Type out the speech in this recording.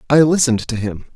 I listened to him.